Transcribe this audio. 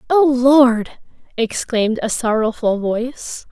"Oh, Lord!" exclaimed a sorrowful voice.